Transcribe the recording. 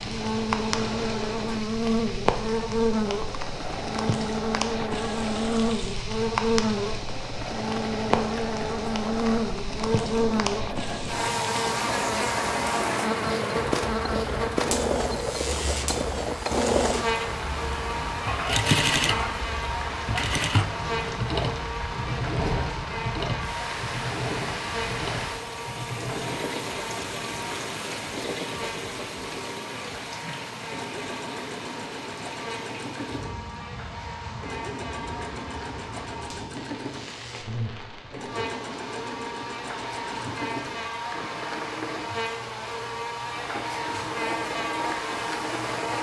(no speech)